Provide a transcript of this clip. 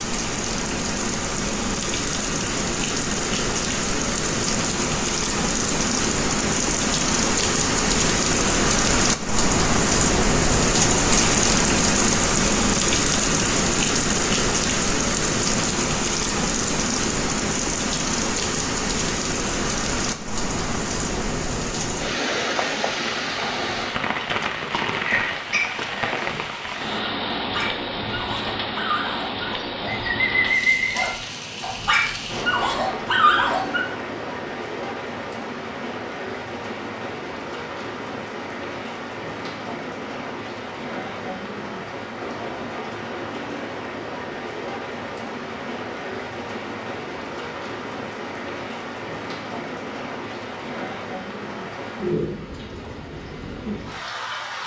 (no speech)